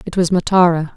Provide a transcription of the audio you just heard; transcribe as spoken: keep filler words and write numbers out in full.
It was Matara.